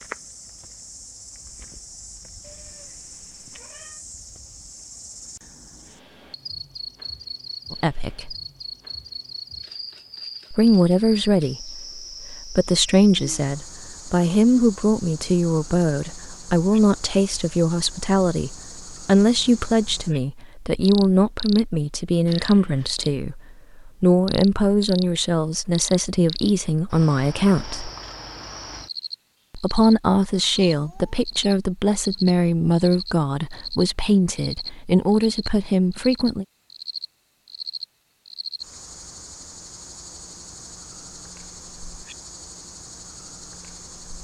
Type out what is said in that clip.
Epic. Bring whatever's ready. But the stranger said, By him who brought me to your abode, I will not taste of your hospitality, unless you pledge to me that you will not permit me to be an encumbrance to you, nor impose on yourselves necessity of eating on my account. Upon Arthur's shield, the picture of the Blessed Mary, Mother of God, was painted in order to put him frequently